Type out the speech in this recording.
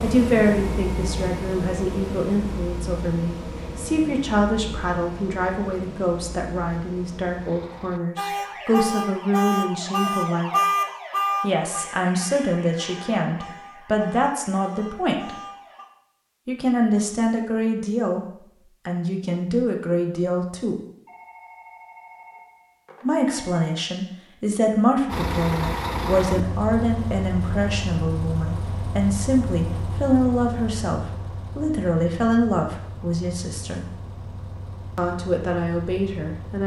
I do verily think this red room has an evil influence over me. See if your childish prattle can drive away the ghosts that ride in these dark old corners, ghosts of a ruined and shameful life. Yes, I'm certain that she can't, but that's not the point. You can understand a great deal, and you can do a great deal too. My explanation is that Marfa Petrovna was an ardent and impressionable woman, and simply fell in love herself, literally fell in love with your sister. I saw to it that I obeyed her, and